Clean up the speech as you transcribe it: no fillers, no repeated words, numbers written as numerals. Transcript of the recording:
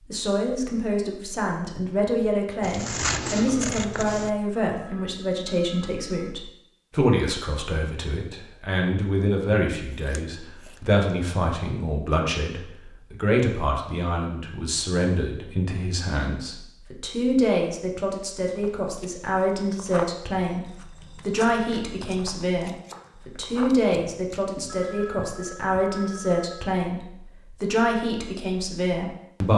The soil is composed of sand and red or yellow clay, and this is covered by a layer of earth in which the vegetation takes root. Claudius crossed over to it, and within a very few days, without any fighting or bloodshed, the greater part of the island was surrendered into his hands. For 2 days they plodded steadily across this arid and deserted plain. The dry heat became severe. For 2 days they plodded steadily across this arid and deserted plain. The dry heat became severe.